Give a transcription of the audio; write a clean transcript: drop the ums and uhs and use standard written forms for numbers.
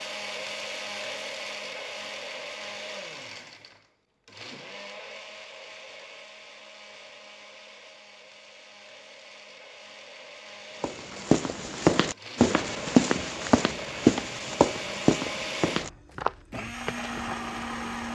(no speech)